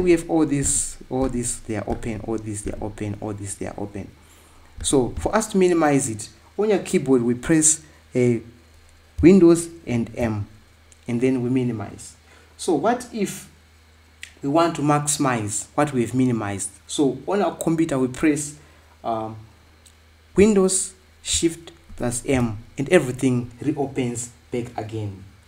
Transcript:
we have all these they are open, all these they are open, all these they are open. So for us to minimize it, on your keyboard we press Windows and M, and then we minimize. So what if we want to maximize what we have minimized? So on our computer we press Windows Shift plus M, and everything reopens back again.